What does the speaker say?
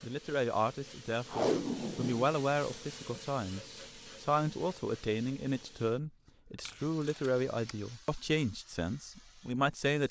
The literary artist is therefore to be well aware of physical science, science also attaining, in its turn, its true literary ideal. In a more changed sense, we might say that